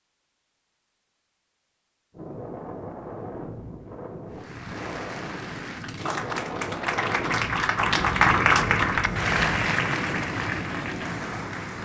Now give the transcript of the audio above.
(no speech)